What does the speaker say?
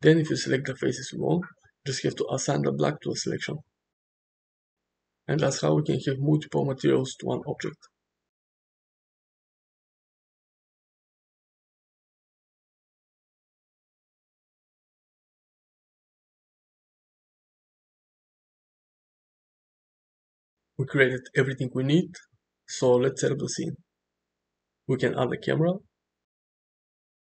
Then if you select the faces you want, just have to assign the black to a selection. And that's how we can have multiple materials to one object. We created everything we need, so let's set up the scene. We can add a camera,